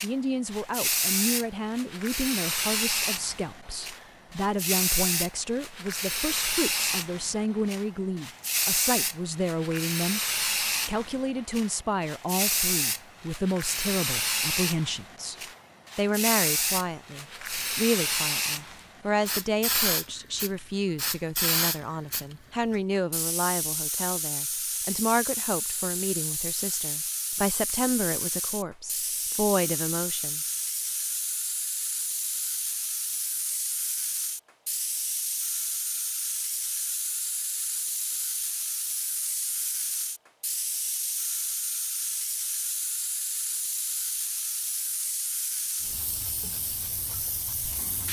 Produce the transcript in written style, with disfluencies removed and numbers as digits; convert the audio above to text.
The Indians were out and near at hand reaping their harvest of scalps. That of young Poindexter was the first fruits of their sanguinary glee. A sight was there awaiting them, calculated to inspire all three with the most terrible apprehensions. They were married quietly, really quietly, for as the day approached, she refused to go through another Oniton. Henry knew of a reliable hotel there, and Margaret hoped for a meeting with her sister. By September it was a corpse, void of emotion.